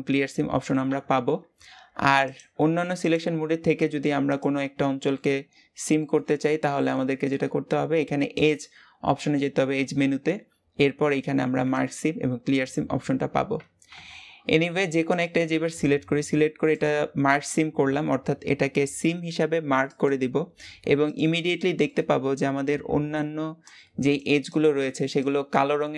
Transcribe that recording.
Clear সিম option আমরা পাবো। আর অন্যান্য সিলেকশন মোডে থেকে যদি আমরা কোনো একটা অঞ্চলকে সিম করতে চাই তাহলে আমাদেরকে যেটা করতে হবে, এখানে এজ অপশনে যেতে হবে, এজ মেনুতে। এরপর এখানে আমরা মার্ক সিম এবং ক্লিয়ার সিম অপশনটা পাবো। এনিওয়ে যে কোনো একটা এজ এবার সিলেক্ট করে এটা মার্ক সিম করলাম, অর্থাৎ এটাকে সিম হিসাবে মার্ক করে দিব এবং ইমিডিয়েটলি দেখতে পাবো যে আমাদের অন্যান্য যে এজগুলো রয়েছে সেগুলো কালো রঙে